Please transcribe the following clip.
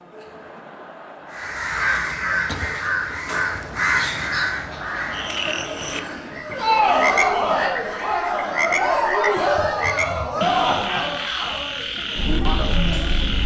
(no speech)